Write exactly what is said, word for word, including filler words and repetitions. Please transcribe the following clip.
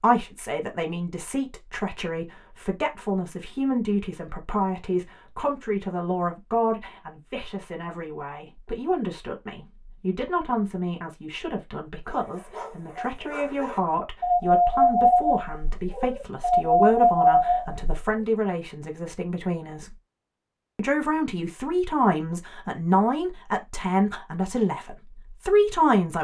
I should say that they mean deceit, treachery, forgetfulness of human duties and proprieties, contrary to the law of God, and vicious in every way. But you understood me. You did not answer me as you should have done, because, in the treachery of your heart, you had planned beforehand to be faithless to your word of honour and to the friendly relations existing between us. I drove round to you three times, at nine, at ten, and at eleven. Three times I